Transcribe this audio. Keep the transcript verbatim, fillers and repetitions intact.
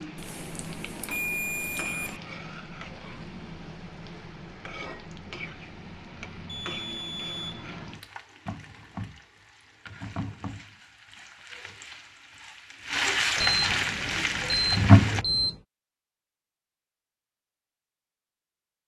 (no speech)